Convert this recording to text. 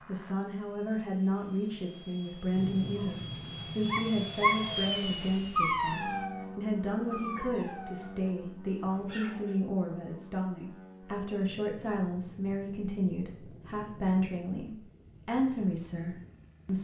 The sun, however, had not reached its end with Brandon either, since he had set his brain against his son, and had done what he could to stay the all-consuming orb at its dawning. After a short silence, Mary continued, half banteringly, "Answer me, sir.